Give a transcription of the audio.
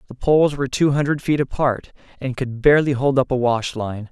The poles were 200 feet apart and could barely hold up a wash line.